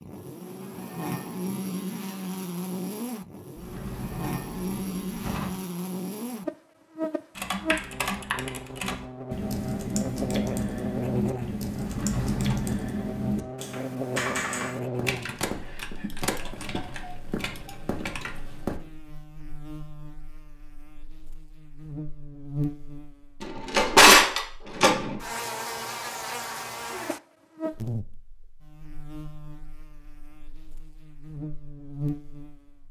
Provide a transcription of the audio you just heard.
(no speech)